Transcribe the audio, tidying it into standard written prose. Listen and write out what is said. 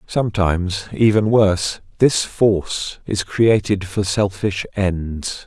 Sometimes, even worse, this force is created for selfish ends.